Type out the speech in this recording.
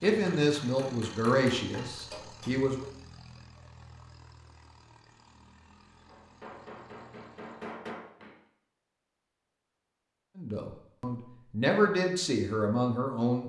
If in this milk was veracious, he was never did see her among her own